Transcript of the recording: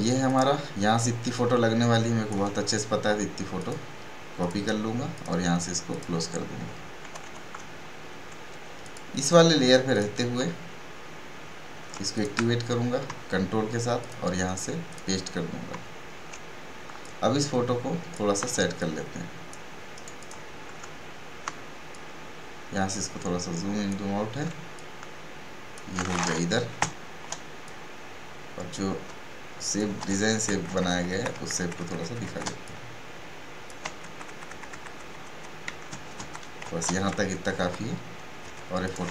ये है हमारा, यहाँ से इतनी फ़ोटो लगने वाली है, मेरे को बहुत अच्छे से पता है। इतनी फ़ोटो कॉपी कर लूँगा और यहाँ से इसको क्लोज कर दूँगा। इस वाले लेयर पे रहते हुए इसको एक्टिवेट करूँगा कंट्रोल के साथ और यहाँ से पेस्ट कर दूँगा। अब इस फ़ोटो को थोड़ा सा सेट कर लेते हैं। यहाँ से इसको थोड़ा सा जूम इन जूम आउट है, ये हो गया इधर। और जो शेप डिज़ाइन शेप बनाया गया है उस शेप को थोड़ा सा दिखा देते हैं। बस यहाँ तक इतना काफ़ी है और ये फ़ोटो